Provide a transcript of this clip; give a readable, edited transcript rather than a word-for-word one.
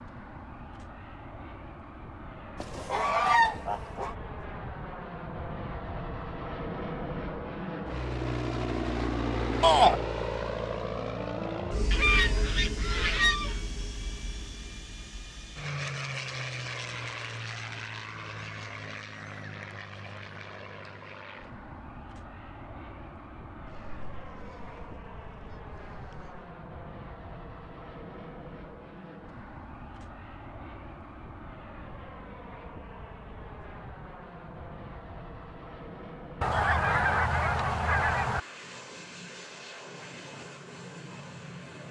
Oh!